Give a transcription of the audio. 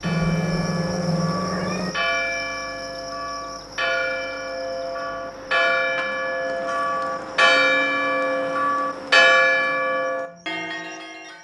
(no speech)